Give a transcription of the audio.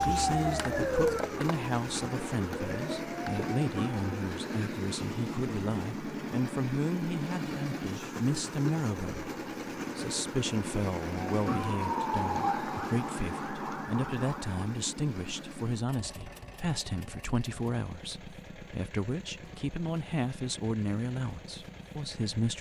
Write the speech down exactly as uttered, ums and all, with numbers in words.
She says that the cook in the house of a friend of his, a lady on whose accuracy he could rely, and from whom he had banished Mister Merriweather. Suspicion fell on a well-behaved dog, a great favorite, and up to that time distinguished for his honesty, passed him for twenty-four hours, after which keep him on half his ordinary allowance. Was his mistress